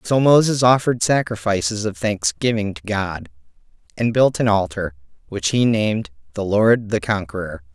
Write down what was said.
So Moses offered sacrifices of thanksgiving to God, and built an altar, which he named the Lord the Conqueror.